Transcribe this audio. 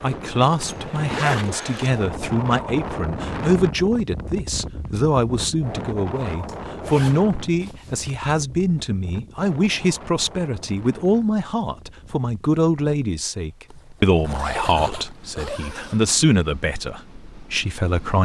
I clasped my hands together through my apron, overjoyed at this, though I was soon to go away. For naughty as he has been to me, I wish his prosperity with all my heart, for my good old lady's sake. With all my heart, said he, and the sooner the better. She fell a crying.